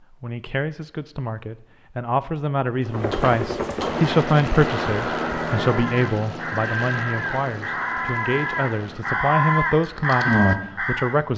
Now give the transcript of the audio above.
When he carries his goods to market and offers them at a reasonable price, he shall find purchasers, and shall be able, by the money he acquires, to engage others to supply him with those commodities which are requisite